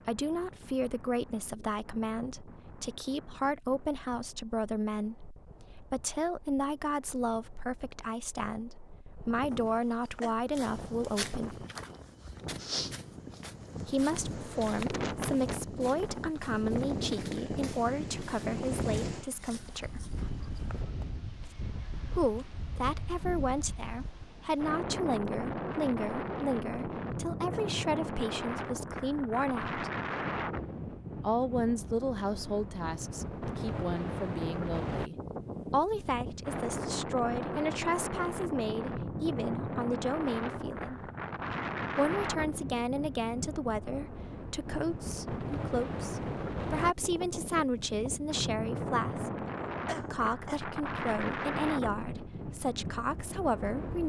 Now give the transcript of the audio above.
I do not fear the greatness of thy command, to keep heart open house to brother men. But till in thy God's love perfect I stand, my door not wide enough will open. He must perform some exploit uncommonly cheeky in order to cover his late discomfiture. Who, that ever went there, had not to linger, till every shred of patience was clean worn out. All one's little household tasks keep one from being lonely. All effect is thus destroyed, and a trespass is made even on the domain of feeling. One returns again and again to the weather, to coats and cloaks, perhaps even to sandwiches in the sherry flask. A cock that can crow in any yard. Such cocks, however, we